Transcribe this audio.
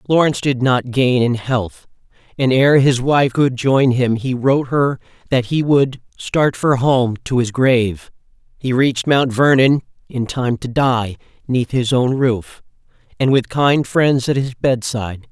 Lawrence did not gain in health, and ere his wife could join him, he wrote her that he would start for home to his grave. He reached Mount Vernon in time to die 'neath his own roof, and with kind friends at his bedside,